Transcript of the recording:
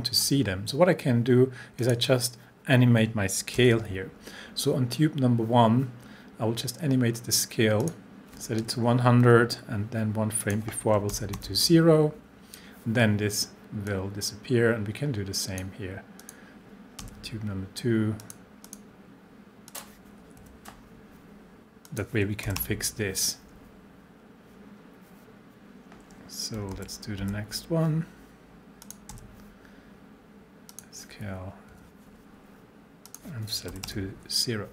to see them. So what I can do is I just animate my scale here. So on tube number 1, I will just animate the scale, set it to 100, and then 1 frame before I will set it to 0. Then this will disappear, and we can do the same here. Tube number 2. That way we can fix this. So let's do the next one. Scale and set it to 0.